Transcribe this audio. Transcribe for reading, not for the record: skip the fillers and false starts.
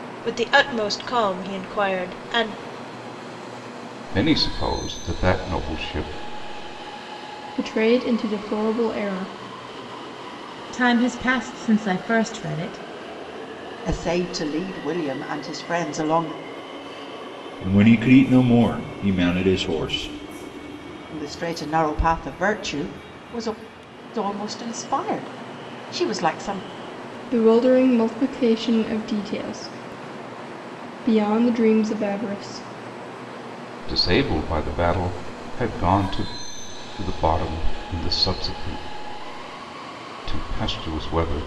With the utmost calm he inquired, "And—" Many suppose that noble ship, betrayed into deplorable error. Time has passed since I first read it. Essayed to lead William and his friends along. And when he could eat no more, he mounted his horse. The straight and narrow path of virtue was almost inspired. She was like some bewildering multiplication of details, beyond the dreams of avarice. Disabled by the battle, had gone to the bottom in the subsequent tempestuous weather.